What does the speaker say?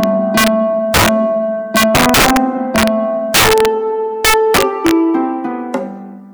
(no speech)